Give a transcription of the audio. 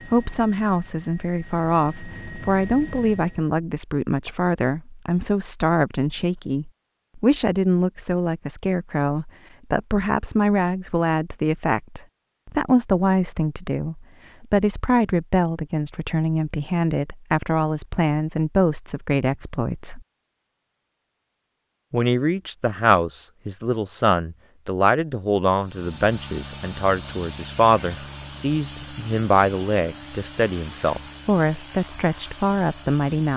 Hope some house isn't very far off, for I don't believe I can lug this brute much farther. I'm so starved and shaky. Wish I didn't look so like a scarecrow, but perhaps my rags will add to the effect." That was the wise thing to do, but his pride rebelled against returning empty-handed, after all his plans and boasts of great exploits. When he reached the house, his little son, delighted to hold on to the benches and totter towards his father, seized him by the leg to steady himself. Forest that stretched far up the mighty mountain.